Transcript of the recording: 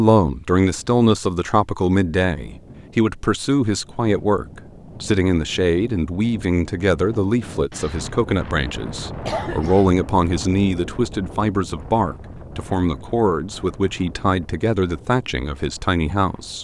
Alone, during the stillness of the tropical midday, he would pursue his quiet work, sitting in the shade and weaving together the leaflets of his coconut branches, or rolling upon his knee the twisted fibers of bark to form the cords with which he tied together the thatching of his tiny house.